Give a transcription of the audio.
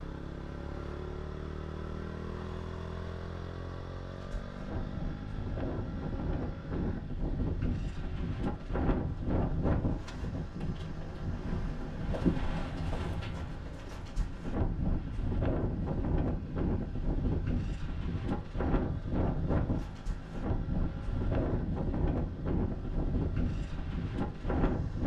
(no speech)